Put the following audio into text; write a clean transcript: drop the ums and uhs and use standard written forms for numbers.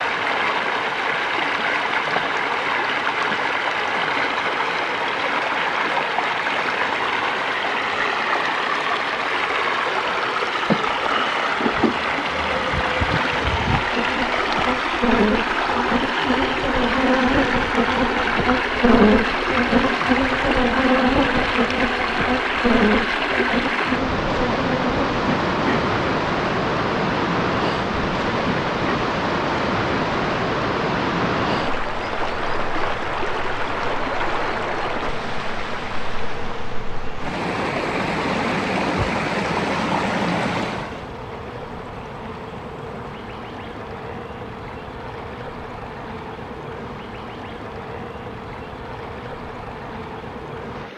(no speech)